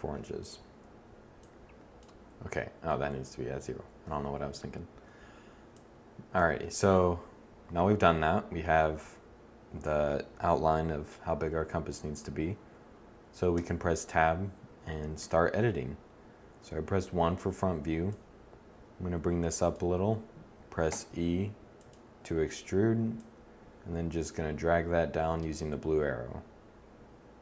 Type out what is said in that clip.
4 inches. Okay, oh, that needs to be at 0. I don't know what I was thinking. Alrighty, so now we've done that. We have the outline of how big our compass needs to be. So we can press tab and start editing. So I pressed 1 for front view. I'm going to bring this up a little, press E to extrude, and then just going to drag that down using the blue arrow.